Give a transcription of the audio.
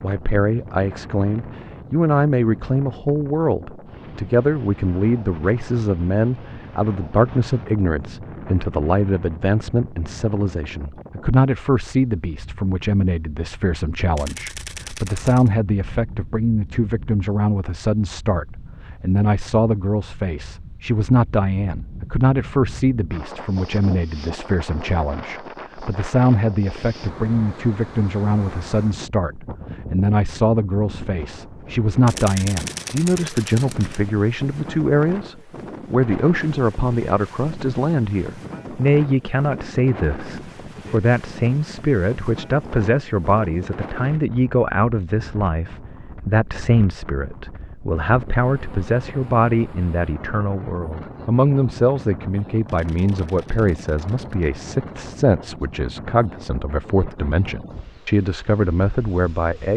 "Why, Perry," I exclaimed, "you and I may reclaim a whole world. Together we can lead the races of men out of the darkness of ignorance into the light of advancement and civilization." I could not at first see the beast from which emanated this fearsome challenge, but the sound had the effect of bringing the two victims around with a sudden start, and then I saw the girl's face. She was not Diane. I could not at first see the beast from which emanated this fearsome challenge, but the sound had the effect of bringing the two victims around with a sudden start, and then I saw the girl's face. She was not Diane. Do you notice the general configuration of the two areas? Where the oceans are upon the outer crust is land here. Nay, ye cannot say this, for that same spirit which doth possess your bodies at the time that ye go out of this life, that same spirit will have power to possess your body in that eternal world. Among themselves they communicate by means of what Perry says must be a sixth sense which is cognizant of a fourth dimension. She had discovered a method whereby